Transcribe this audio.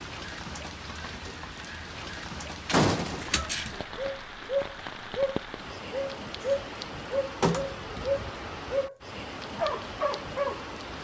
(no speech)